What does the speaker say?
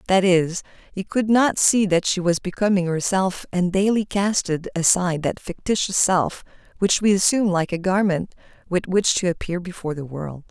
That is, he could not see that she was becoming herself and daily casted aside that fictitious self which we assume like a garment with which to appear before the world.